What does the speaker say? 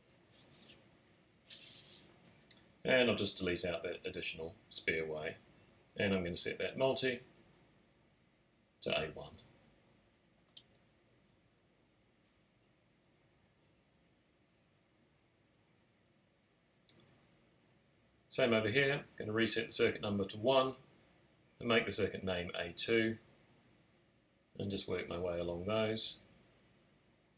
And I'll just delete out that additional spare way. And I'm going to set that multi to A1. Same over here, going to reset the circuit number to 1 and make the circuit name A2 and just work my way along those.